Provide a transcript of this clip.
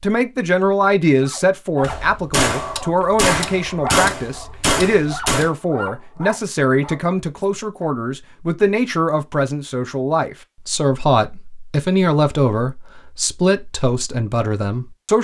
To make the general ideas set forth applicable to our own educational practice, it is, therefore, necessary to come to closer quarters with the nature of present social life. Serve hot. If any are left over, split, toast, and butter them.